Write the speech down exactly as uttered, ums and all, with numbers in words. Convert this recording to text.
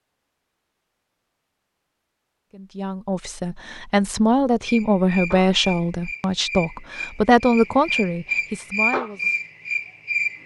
young officer and smiled at him over her bare shoulder. Much talk, but that on the contrary, his smile was